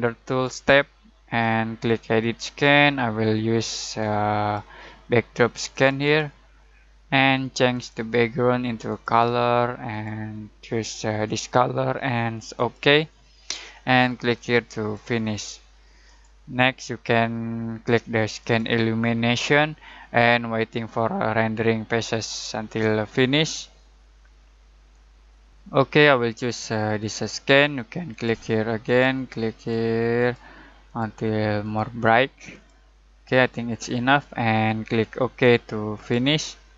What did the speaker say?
the Tools tab and click Edit Scan. I will use Backdrop Scan here and change the background into a color and choose this color and OK, and click here to finish. Next, you can click the Scan Illumination and waiting for rendering phases until finish. Okay, I will choose this scan. You can click here again, click here until more bright. Okay, I think it's enough, and click OK to finish.